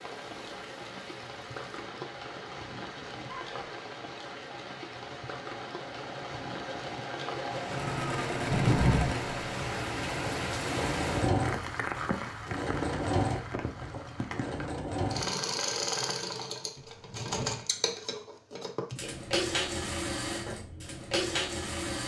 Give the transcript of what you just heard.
(no speech)